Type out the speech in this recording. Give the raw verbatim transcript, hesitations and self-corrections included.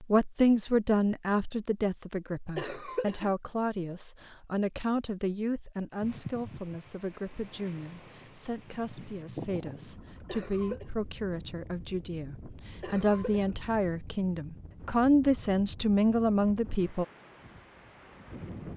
What things were done after the death of Agrippa, and how Claudius, on account of the youth and unskillfulness of Agrippa, Junior, sent Cuspius Fadus to be procurator of Judea, and of the entire kingdom, condescends to mingle among the people